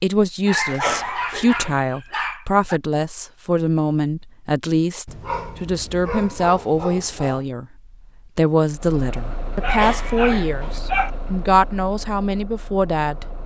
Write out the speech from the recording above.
It was useless, futile, profitless, for the moment, at least, to disturb himself over his failure. There was the letter. The past 4 years, and God knows how many before that,